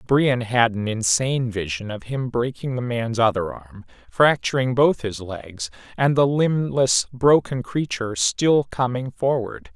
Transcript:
Brian had an insane vision of him breaking the man's other arm, fracturing both his legs, and the limbless, broken creature still coming forward.